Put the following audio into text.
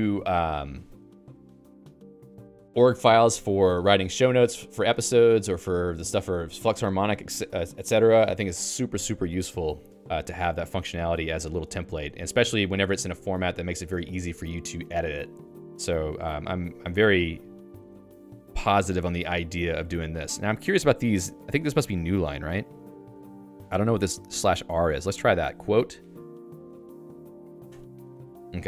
org files for writing show notes for episodes or for the stuff for Flux Harmonic, etc. I think it's super, super useful to have that functionality as a little template, and especially whenever it's in a format that makes it very easy for you to edit it. So I'm very positive on the idea of doing this. Now I'm curious about these. I think this must be new line, right? I don't know what this /r is. Let's try that. Quote.